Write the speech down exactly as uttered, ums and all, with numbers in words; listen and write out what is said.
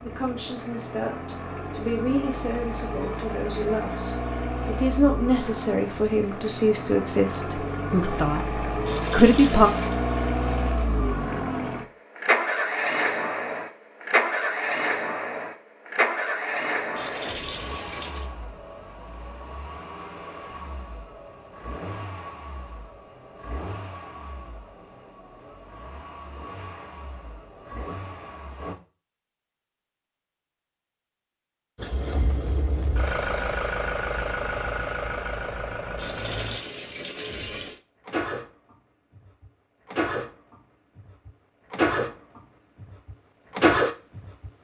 The consciousness that, to be really serviceable to those he loves, it is not necessary for him to cease to exist. Who thought? Could it be possible?